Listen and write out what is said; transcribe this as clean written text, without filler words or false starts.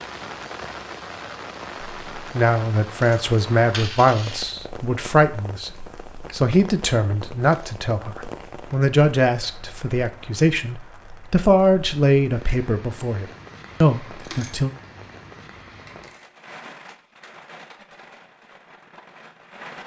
now that France was mad with violence, would frighten Lucy. So he determined not to tell her. When the judge asked for the accusation, Defarge laid a paper before him. No, Matilda.